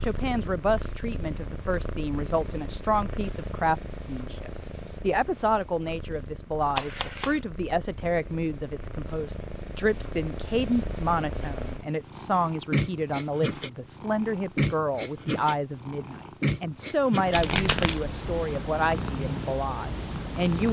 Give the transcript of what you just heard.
Chopin's robust treatment of the first theme results in a strong piece of craftsmanship. The episodical nature of this ballade is the fruit of the esoteric moods of its composer, drips in cadenced monotone, and its song is repeated on the lips of the slender-hipped girl with the eyes of midnight. And so might I weave for you a story of what I see in the ballade, and you